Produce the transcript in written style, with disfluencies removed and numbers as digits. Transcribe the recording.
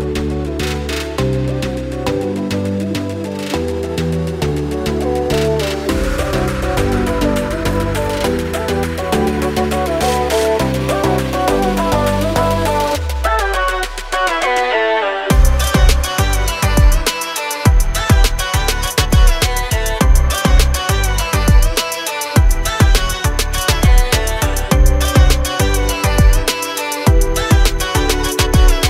(no speech)